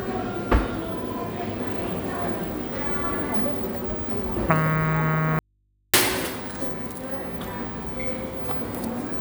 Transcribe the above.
(no speech)